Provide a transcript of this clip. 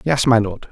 Yes, my lord.